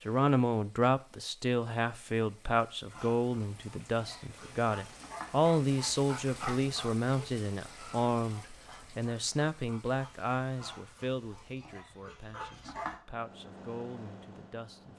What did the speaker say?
Geronimo dropped the still half-filled pouch of gold into the dust and forgot it. All these soldier police were mounted and armed, and their snapping black eyes were filled with hatred for Apaches. The pouch of gold into the dust and